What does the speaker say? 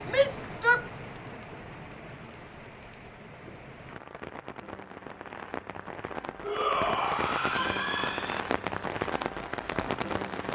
Mr.